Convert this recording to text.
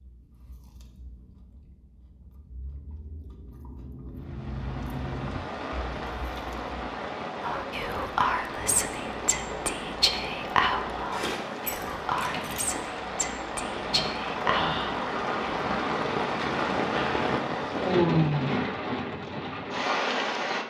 (no speech)